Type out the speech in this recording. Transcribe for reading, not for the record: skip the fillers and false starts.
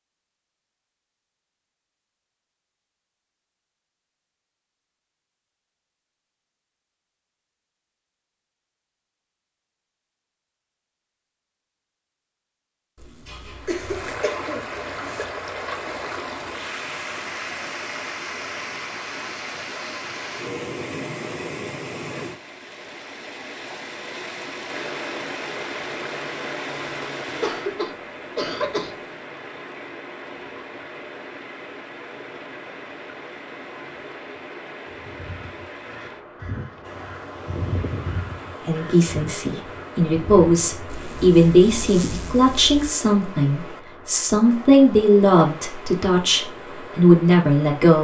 And decency. In repose, even they seem to be clutching something they loved to touch and would never let go.